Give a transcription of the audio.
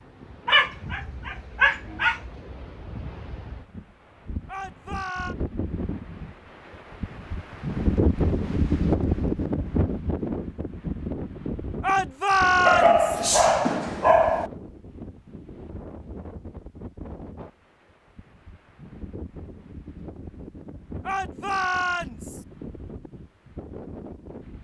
Advance!